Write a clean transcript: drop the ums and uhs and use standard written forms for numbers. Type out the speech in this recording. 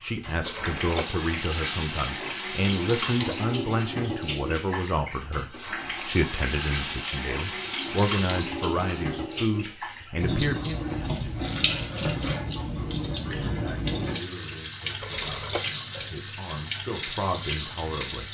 she asked the girl to read to her sometimes, and listened unblenching to whatever was offered her. She attended in the kitchen daily, organized varieties of food, and appeared interested. His arm still throbbed intolerably.